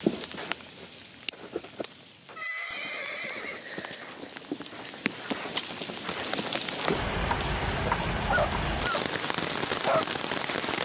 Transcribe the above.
(no speech)